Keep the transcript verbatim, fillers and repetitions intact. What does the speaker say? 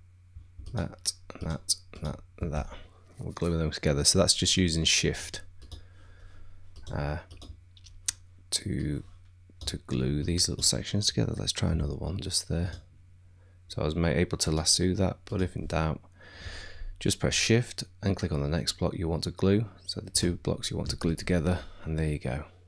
that, that, that, that. We'll glue them together. So that's just using shift uh, to to glue these little sections together. Let's try another one just there. So I was able to lasso that, but if in doubt, just press shift and click on the next block you want to glue. So the two blocks you want to glue together, and there you go.